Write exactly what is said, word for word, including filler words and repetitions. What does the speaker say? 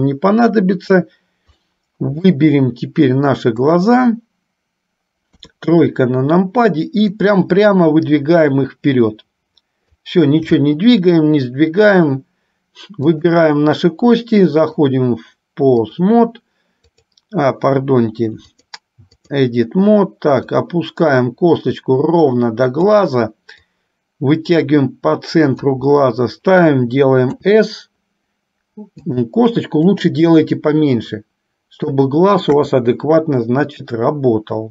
не понадобится. Выберем теперь наши глаза. Тройка на нампаде. И прям прямо выдвигаем их вперед. Все, ничего не двигаем, не сдвигаем. Выбираем наши кости. Заходим в Pose Mode. А, пардоньте. Edit Mode. Так, опускаем косточку ровно до глаза. Вытягиваем по центру глаза. Ставим, делаем S. Косточку лучше делайте поменьше, чтобы глаз у вас адекватно, значит, работал.